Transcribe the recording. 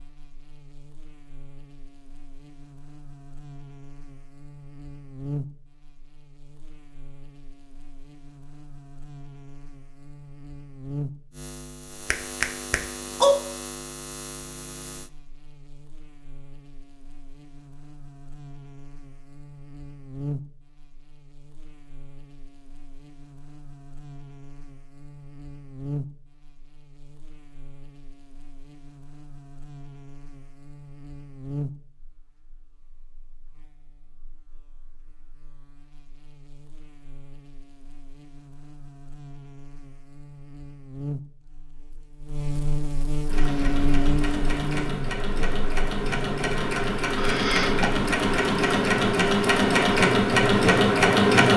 (no speech)